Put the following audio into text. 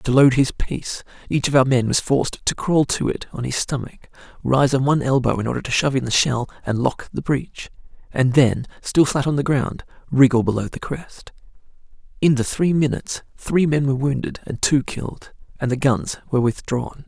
To load his piece, each of our men was forced to crawl to it on his stomach, rise on one elbow in order to shove in the shell and lock the breech, and then, still flat on the ground, wriggle below the crest. In the 3 minutes, 3 men were wounded and 2 killed, and the guns were withdrawn.